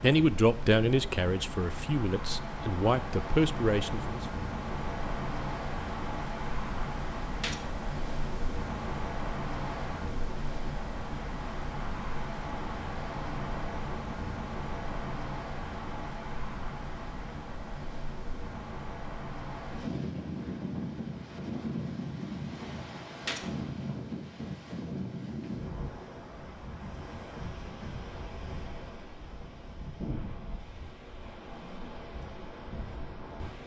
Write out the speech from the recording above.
Then he would drop down in his carriage for a few minutes and wipe the perspiration from his face.